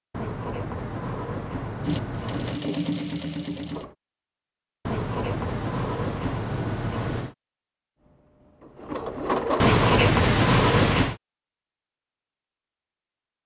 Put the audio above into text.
(no speech)